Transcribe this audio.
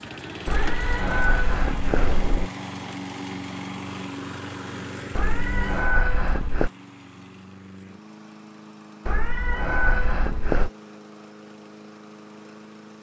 (no speech)